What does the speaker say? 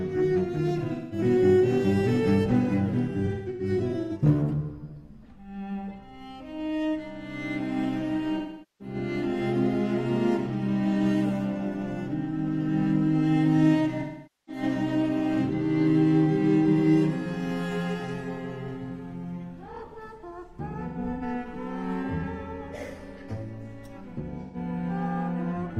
(no speech)